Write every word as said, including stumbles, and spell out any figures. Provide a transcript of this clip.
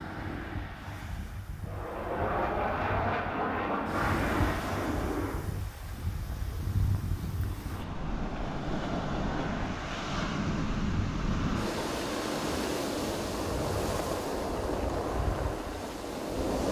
(no speech)